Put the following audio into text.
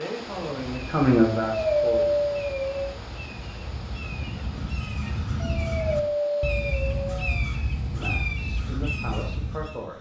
Following the coming of that fall. Maps from the Palace of Parthor.